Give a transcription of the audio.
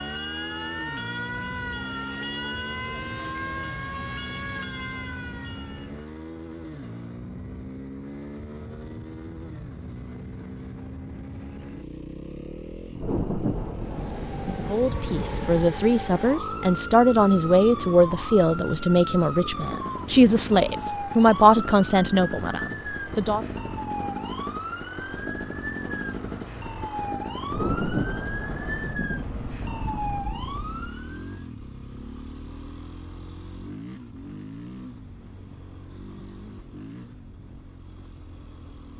Hold peace for the 3 suppers and started on his way toward the field that was to make him a rich man. She is a slave, whom I bought at Constantinople, madame. The daughter...